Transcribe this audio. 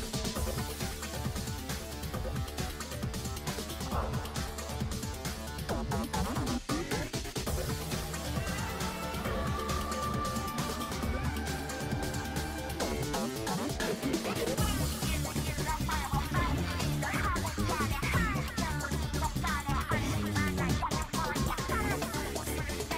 (no speech)